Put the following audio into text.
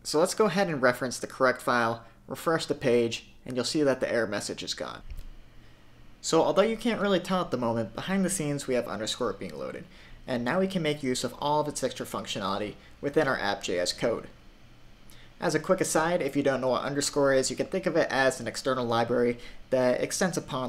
So let's go ahead and reference the correct file, refresh the page, and you'll see that the error message is gone. So although you can't really tell at the moment, behind the scenes we have underscore being loaded, and now we can make use of all of its extra functionality within our app.js code. As a quick aside, if you don't know what underscore is, you can think of it as an external library that extends upon